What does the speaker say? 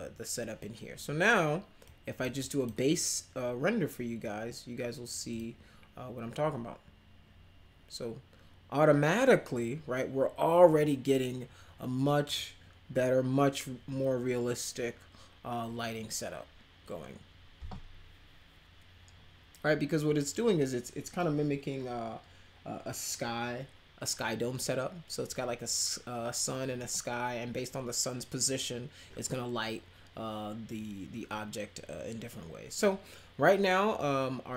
setup in here. So now if I just do a base render for you guys will see what I'm talking about. So automatically, right, we're already getting a much better, much more realistic lighting setup going. Right, because what it's doing is it's kind of mimicking a sky dome setup. So it's got like a sun and a sky, and based on the sun's position, it's gonna light the object in different ways. So right now our